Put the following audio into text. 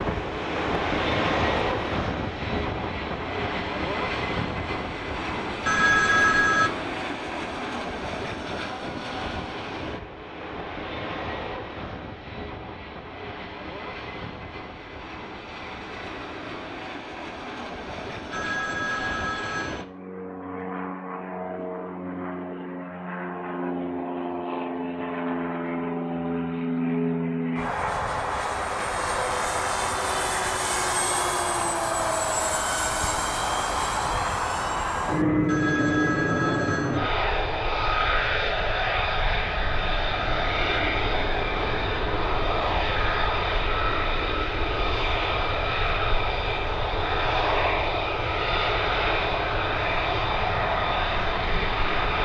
(no speech)